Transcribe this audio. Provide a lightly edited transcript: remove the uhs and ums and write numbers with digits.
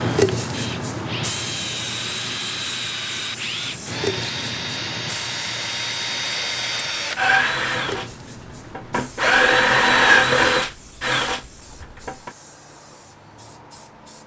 (no speech)